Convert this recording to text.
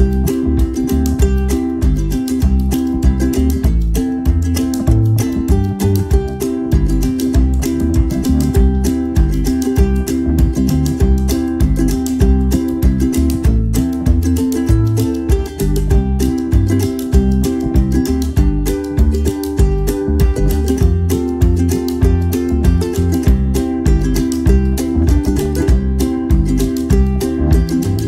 (no speech)